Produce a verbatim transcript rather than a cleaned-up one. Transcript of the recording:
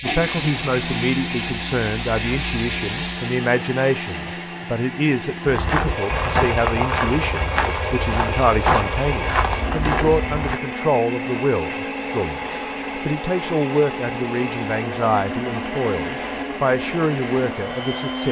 The faculties most immediately concerned are the intuition and the imagination, but it is at first difficult to see how the intuition, which is entirely spontaneous, can be brought under the control of the will (Dawes). But he takes all work out of the region of anxiety and toil by assuring the worker of the success